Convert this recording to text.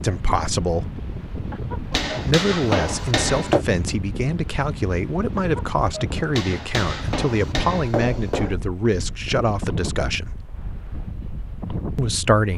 It's impossible. Nevertheless, in self-defense, he began to calculate what it might have cost to carry the account until the appalling magnitude of the risk shut off the discussion. It was starting.